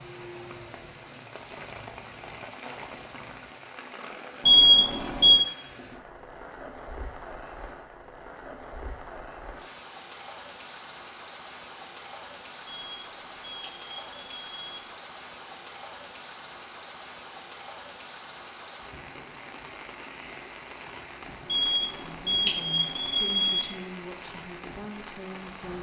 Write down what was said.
Pink is mean watching the downturn, so